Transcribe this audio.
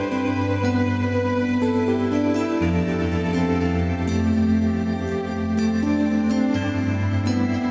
(no speech)